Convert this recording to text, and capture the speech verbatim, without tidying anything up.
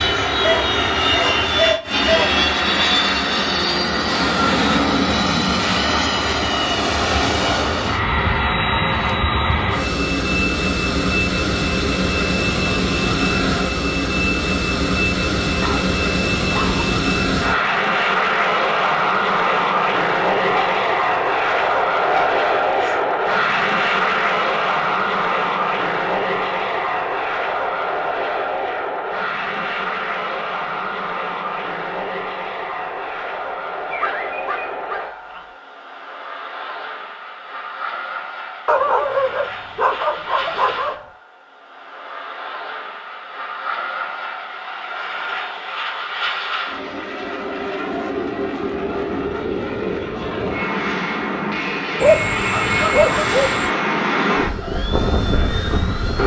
Woo!